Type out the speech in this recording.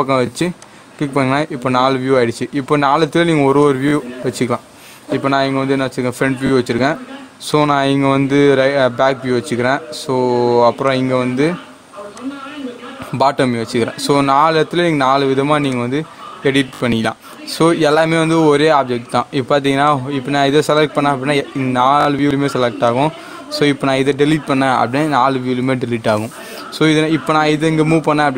பக்கம் வச்சு கிளிக் பண்ணிங்கன்னா இப்போ 4 வியூ ஆகிடுச்சு. இப்போ 4 நீங்கள் ஒரு வியூ வச்சுக்கலாம். இப்போ நான் இங்கே வந்து என்ன வச்சுருக்கேன், ஃப்ரண்ட் வியூ வச்சுருக்கேன். ஸோ நான் இங்கே வந்து பேக் வியூ வச்சுக்கிறேன். ஸோ அப்புறம் இங்கே வந்து பாட்டம் வியூ வச்சுக்கிறேன். ஸோ 4 இடத்துல நீங்கள் 4 விதமாக நீங்கள் வந்து எடிட் பண்ணிக்கலாம். ஸோ எல்லாமே வந்து ஒரே ஆப்ஜெக்ட் தான். இப்போ பார்த்தீங்கன்னா இப்போ நான் இதை செலக்ட் பண்ணேன் அப்படின்னா 4 வியூலையுமே செலக்ட் ஆகும். ஸோ இப்போ நான் இதை டெலீட் பண்ணேன் அப்படின்னா 4 வியூலையுமே டெலீட் ஆகும். ஸோ இதை இப்போ நான் இதை இங்கே மூவ் பண்ணேன்